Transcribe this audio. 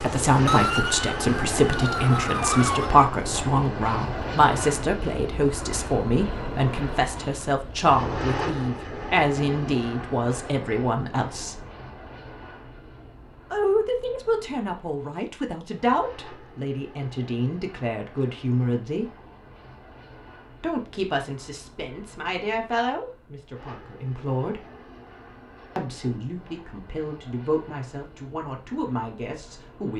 At the sound of my footsteps and precipitate entrance, Mr. Parker swung round. My sister played hostess for me and confessed herself charmed with Eve, as indeed was everyone else. "Oh, the things will turn up all right, without a doubt," Lady Enterdean declared good-humoredly. "Don't keep us in suspense, my dear fellow," Mr. Parker implored. Absolutely compelled to devote myself to one or two of my guests who